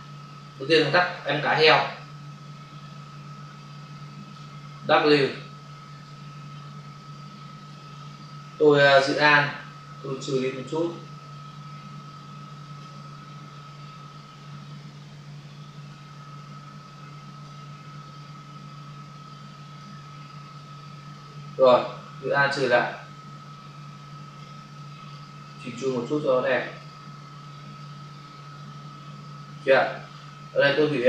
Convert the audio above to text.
Đầu tiên chúng ta M cá heo W. Tôi dự án tôi trừ đi một chút. Rồi, dự án trừ lại. Chỉnh chu một chút cho nó đẹp. Chưa? Ở đây tôi bị